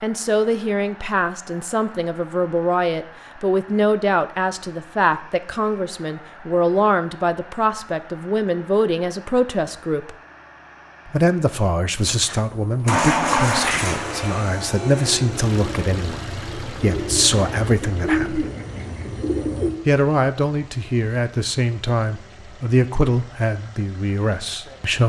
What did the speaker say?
And so the hearing passed in something of a verbal riot, but with no doubt as to the fact that congressmen were alarmed by the prospect of women voting as a protest group. Madame Defarge was a stout woman with big crossed hands and eyes that never seemed to look at anyone, yet saw everything that happened. He had arrived only to hear at the same time of the acquittal and the rearrest.